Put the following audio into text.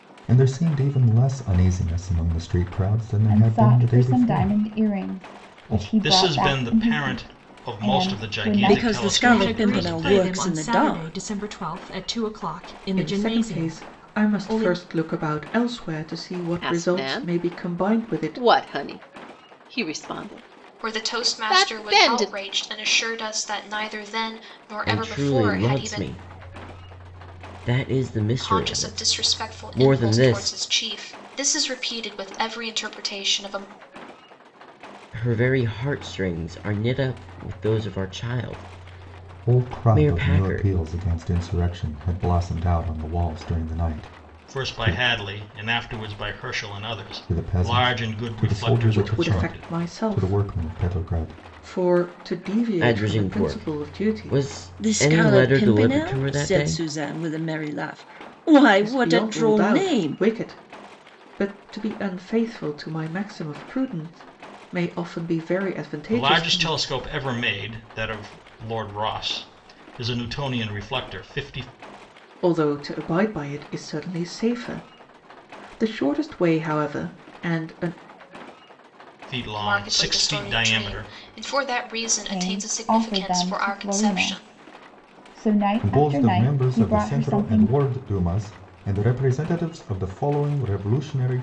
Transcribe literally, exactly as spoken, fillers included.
And there seemed even less uneasiness among the street crowds than there had been the day before. And sought for some diamond earrings, which he brought back. This has been the parent of most of the gigantic because the Scarlet Pimpernel works in the dark. December twelfth at two o'clock in the gymnasium. Case, I must Only first look about elsewhere to see what results man. may be combined with it. What, honey? He responded. Where the Toastmaster that was bend. outraged and assured us that neither then nor and ever before had he been me. That is the mystery conscious of, of disrespectful More impulse than this. towards his chief. This is repeated with every interpretation of a... Her very heartstrings are knit up with those of our child. Whole crop Mayor of Packard. new appeals against insurrection had blossomed out on the walls during the night. First by Hadley, and afterwards by Herschel and others. To the peasants, large and good reflectors were would affect myself. To the workmen of Petrograd. For to deviate from the principle of duty. Was this any letter delivered to her that said day? Suzanne with a merry laugh. Why, it's what a droll name! Wicked. But to be unfaithful to my maxim of prudence may often be very advantageous. The largest telescope ever made, that of Lord Rosse, is a Newtonian reflector, fifty. Although to abide by it is certainly safer. The shortest way, however, and an feet long, six feet diameter, and for that reason attains a significance for our conception. So night after night, the members of the Central and World Dumas and the representatives of the following revolutionary